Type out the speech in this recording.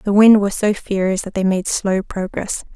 The wind was so fierce that they made slow progress.